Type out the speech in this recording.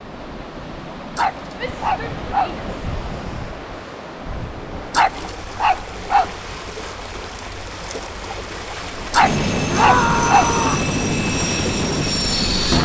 (no speech)